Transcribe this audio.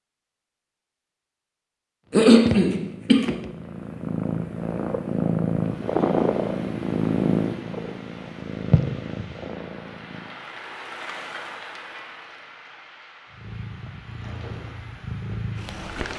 (no speech)